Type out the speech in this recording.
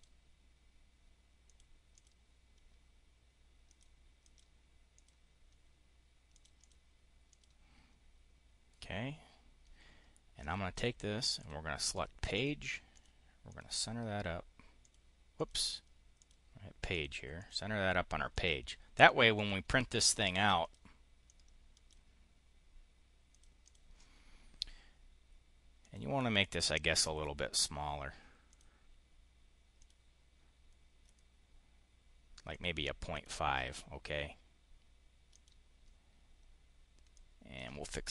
Okay, and I'm going to take this and we're going to select page. We're going to center that up. Whoops, I hit page here. Center that up on our page. That way when we print this thing out, and you want to make this, I guess, a little bit smaller. Like maybe a 0.5, okay? And we'll fix